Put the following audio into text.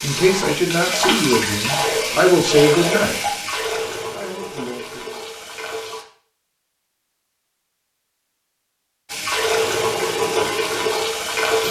In case I should not see you again, I will say good night.